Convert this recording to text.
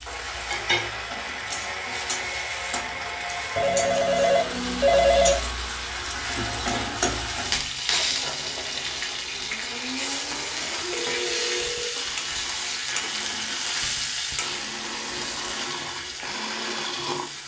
(no speech)